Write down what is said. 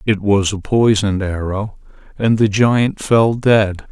It was a poisoned arrow, and the giant fell dead.